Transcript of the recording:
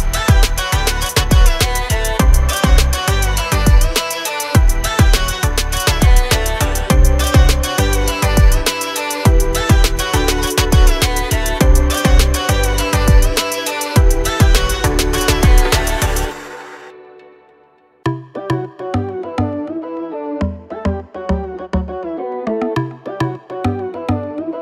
(no speech)